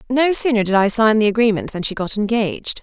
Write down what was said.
No sooner did I sign the agreement than she got engaged.